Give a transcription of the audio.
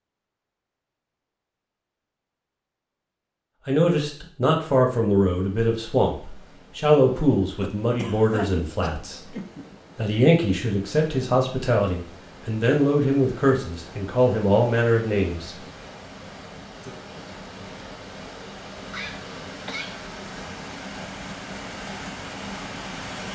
I noticed, not far from the road, a bit of swamp, shallow pools with muddy borders and flats. That a Yankee should accept his hospitality and then load him with curses and call him all manner of names.